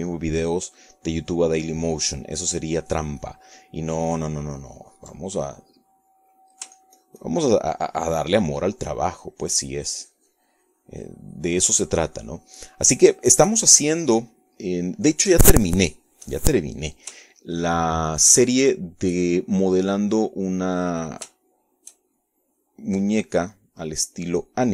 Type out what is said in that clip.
videos de YouTube a Dailymotion. Eso sería trampa. Y no. Vamos a darle amor al trabajo, pues sí es. De eso se trata, ¿no? Así que estamos haciendo, de hecho ya terminé la serie de modelando una muñeca al estilo anime.